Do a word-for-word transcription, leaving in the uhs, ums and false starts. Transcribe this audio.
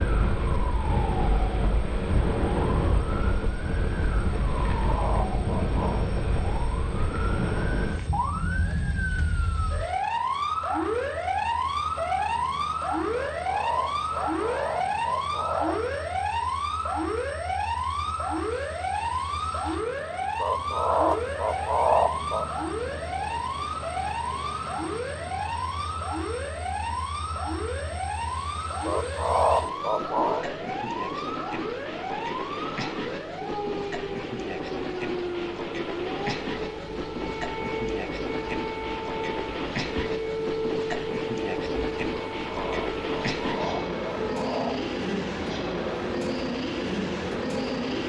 (no speech)